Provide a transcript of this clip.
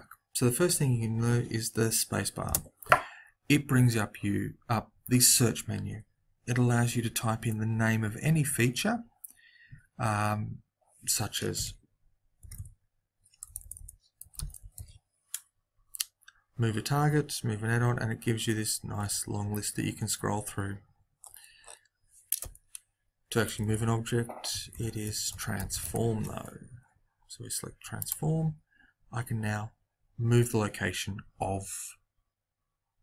So the first thing you can know is the spacebar. It brings up the search menu. It allows you to type in the name of any feature, such as move a target, move an add-on, and it gives you this nice long list that you can scroll through. To actually move an object, it is transform though. So we select transform. I can now move the location of